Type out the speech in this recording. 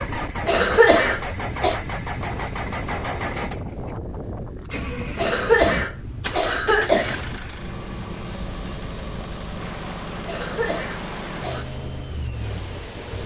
(no speech)